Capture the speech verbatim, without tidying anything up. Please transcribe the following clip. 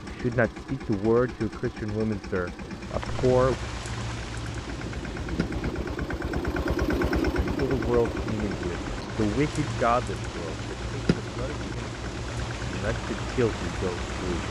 should not speak a word to a Christian woman, sir. A poor until the world came into it. The wicked, godless world that takes the blood of innocent and lets the guilty go free.